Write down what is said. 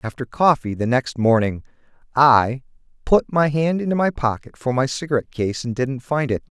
after coffee the next morning. I put my hand into my pocket for my cigarette case and didn't find it.